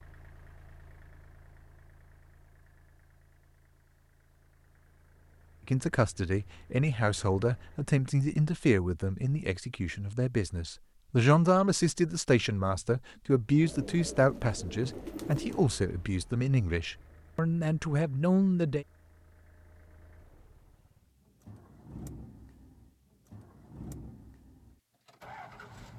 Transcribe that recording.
Into custody any householder attempting to interfere with them in the execution of their business. The gendarme assisted the station master to abuse the two stout passengers, and he also abused them in English. And to have known the day.